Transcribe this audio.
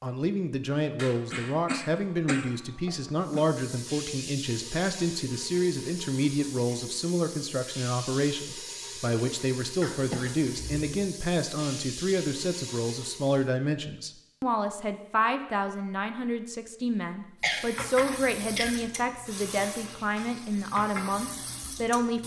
On leaving the giant rolls, the rocks, having been reduced to pieces not larger than 14 inches, passed into the series of intermediate rolls of similar construction and operation, by which they were still further reduced, and again passed on to 3 other sets of rolls of smaller dimensions. Cornwallis had 5,960 men, but so great had been the effects of the deadly climate in the autumn months that only